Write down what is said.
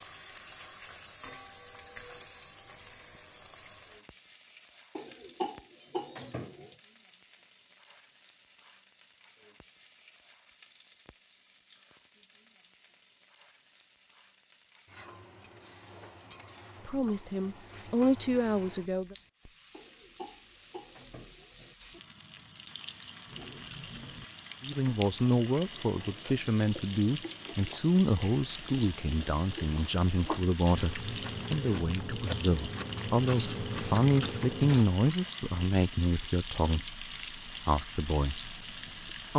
Promised him only 2 hours ago that there was no work for the fisherman to do, and soon a whole school came dancing and jumping through the water on their way to Brazil. "All those funny clicking noises you are making with your tongue?" asked the boy.